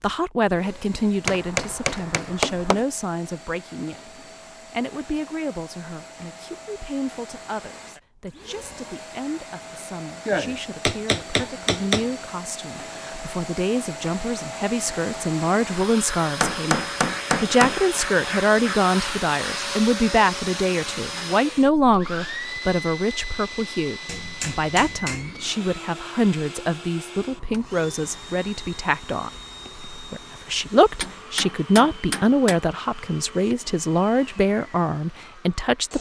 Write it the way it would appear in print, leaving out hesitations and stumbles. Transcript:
The hot weather had continued late into September and showed no signs of breaking yet, and it would be agreeable to her and acutely painful to others that just at the end of the summer she should appear in a perfectly new costume before the days of jumpers and heavy skirts and large woolen scarves came in. The jacket and skirt had already gone to the dyer's and would be back in a day or two, white no longer, but of a rich purple hue. And by that time, she would have hundreds of these little pink roses ready to be tacked on. Wherever she looked, she could not be unaware that Hopkins raised his large bare arm and touched the